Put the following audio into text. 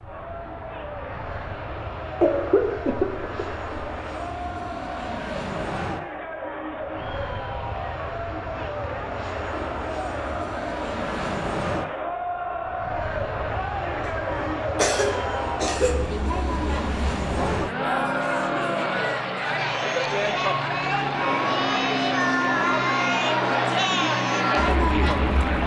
(no speech)